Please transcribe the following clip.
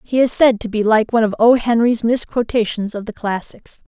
He is said to be like one of O. Henry's misquotations of the classics.